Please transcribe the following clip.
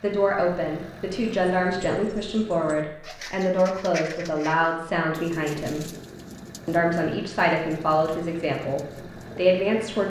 The door opened, the two gendarmes gently pushed him forward, and the door closed with a loud sound behind him. Gendarmes on each side of him followed his example. They advanced toward